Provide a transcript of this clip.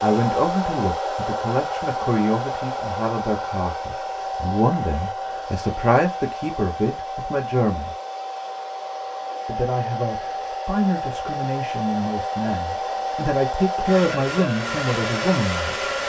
I went over to look at the collection of curiosities in Heidelberg Castle, and one day I surprised the keeper a bit with my German. That I have a finer discrimination than most men, and that I take care of my room somewhat as a woman would.